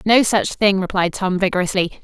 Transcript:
"No such thing," replied Tom vigorously.